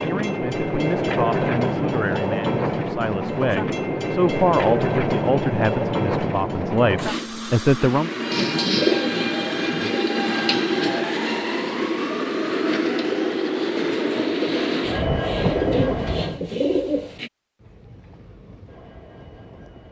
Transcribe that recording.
The arrangement between Miss Croft and this literary man, Mr. Silas Wegg, so far altered the altered habits of Mr. Boffin's life, as that the